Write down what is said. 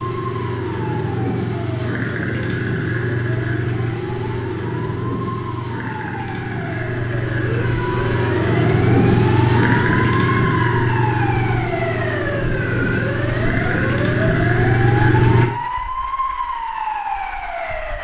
(no speech)